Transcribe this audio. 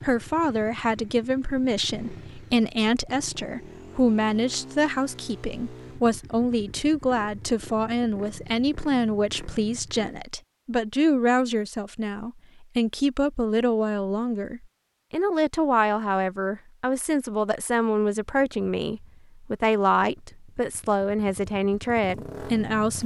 Her father had given permission, and Aunt Esther, who managed the housekeeping, was only too glad to fall in with any plan which pleased Janet. But do rouse yourself now, and keep up a little while longer. In a little while, however, I was sensible that someone was approaching me, with a light, but slow and hesitating tread. And Alice